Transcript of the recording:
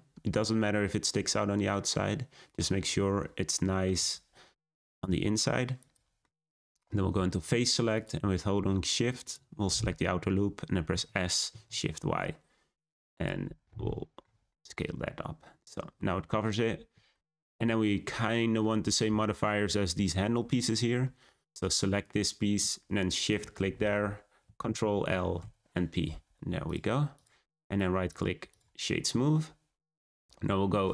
It doesn't matter if it sticks out on the outside. Just make sure it's nice on the inside. And then we'll go into face select, and with holding shift, we'll select the outer loop and then press S, shift Y. And we'll scale that up. So now it covers it. And then we kind of want the same modifiers as these handle pieces here. So select this piece and then shift click there, Control L and P. And there we go. And then right click, shade smooth. Now we'll go